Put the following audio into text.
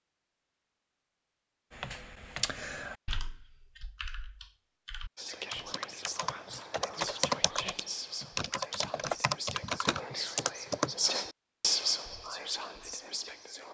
(no speech)